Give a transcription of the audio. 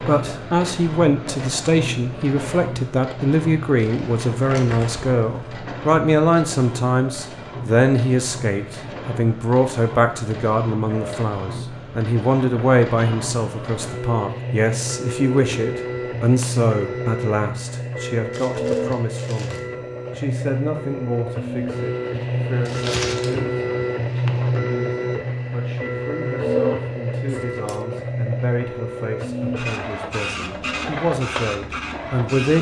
But as he went to the station, he reflected that Olivia Green was a very nice girl. "Write me a line sometimes." Then he escaped, having brought her back to the garden among the flowers, and he wandered away by himself across the park. Yes, if you wish it. And so, at last, she had got the promise from him. She said nothing more to fix it, but she threw herself into his arms and buried her face upon his bosom. She was afraid, and within